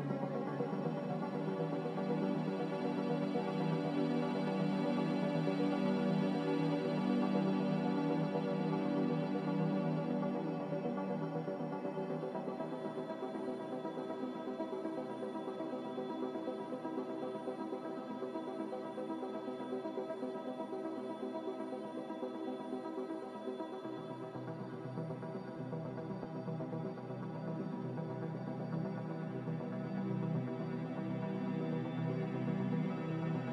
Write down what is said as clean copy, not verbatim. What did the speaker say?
(no speech)